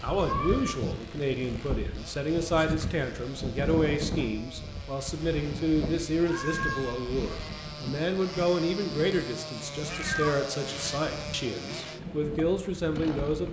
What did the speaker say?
How unusual, the Canadian put in, setting aside his tantrums and getaway schemes while submitting to this irresistible allure. A man would go an even greater distance just to stare at such a sight. Chins, with gills resembling those of